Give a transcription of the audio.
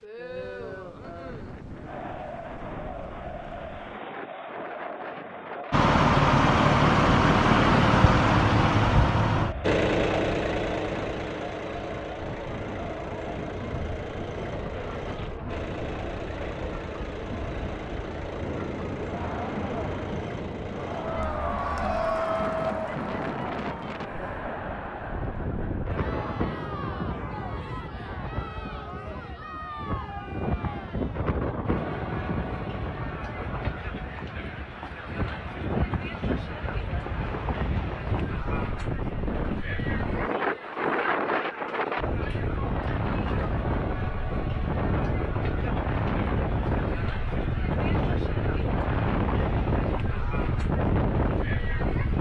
Boo.